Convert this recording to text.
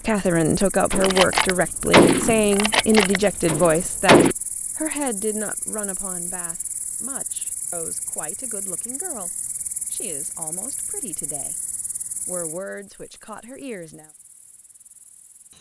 Catherine took up her work directly, saying in a dejected voice that her head did not run upon Bath much. Rose quite a good-looking girl. She is almost pretty today, were words which caught her ears now.